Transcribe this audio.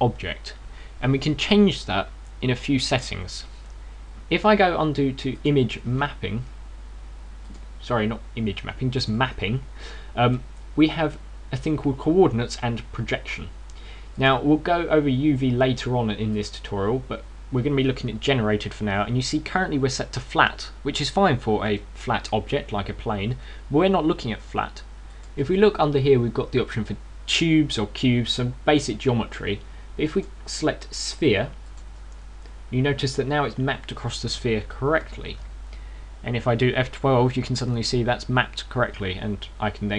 object, and we can change that in a few settings. If I go undo to image mapping, sorry, not image mapping, just mapping, we have a thing called coordinates and projection. Now we'll go over UV later on in this tutorial, but we're going to be looking at generated for now, and you see currently we're set to flat, which is fine for a flat object like a plane, but we're not looking at flat. If we look under here, we've got the option for tubes or cubes, some basic geometry. If we select sphere, you notice that now it's mapped across the sphere correctly, and if I do F12 you can suddenly see that's mapped correctly, and I can then